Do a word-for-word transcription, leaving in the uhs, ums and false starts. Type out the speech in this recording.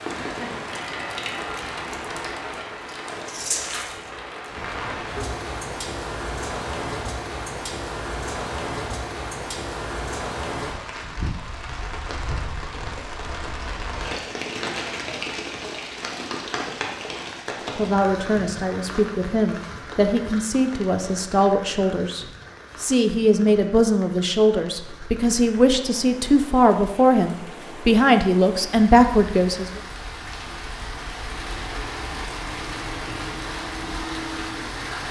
Till thou returnest, I will speak with him, that he concede to us his stalwart shoulders. See, he has made a bosom of his shoulders, because he wished to see too far before him. Behind he looks, and backward goes his